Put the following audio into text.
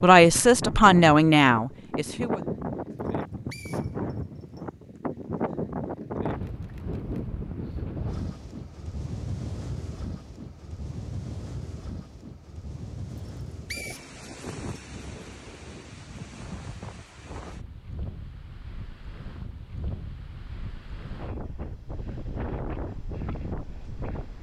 What I insist upon knowing now is who was...